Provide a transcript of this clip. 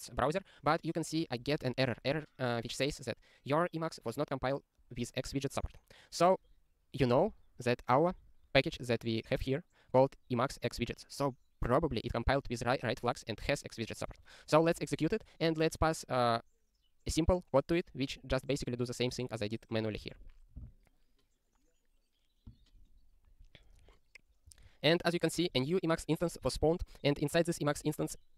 browser, but you can see I get an error which says that your Emacs was not compiled with Xwidget support. So you know that our package that we have here called Emacs Xwidgets. So probably it compiled with right flags and has Xwidget support. So let's execute it and let's pass a simple code to it, which just basically do the same thing as I did manually here. And as you can see, a new Emacs instance was spawned, and inside this Emacs instance